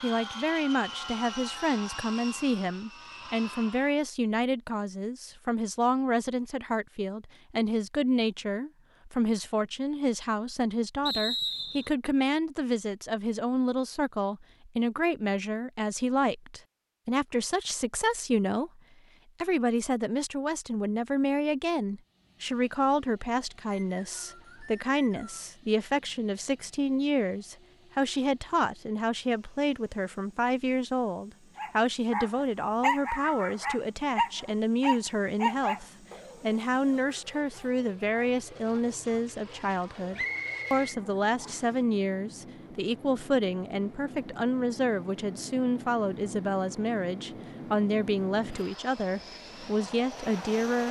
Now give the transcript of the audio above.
He liked very much to have his friends come and see him, and from various united causes, from his long residence at Hartfield, and his good nature, from his fortune, his house, and his daughter, he could command the visits of his own little circle, in a great measure, as he liked. And after such success, you know, everybody said that Mr. Weston would never marry again. She recalled her past kindness, the affection of 16 years, how she had taught and how she had played with her from 5 years old, how she had devoted all her powers to attach and amuse her in health, and how nursed her through the various illnesses of childhood. The course of the last 7 years, the equal footing and perfect unreserve which had soon followed Isabella's marriage, on their being left to each other, was yet a dearer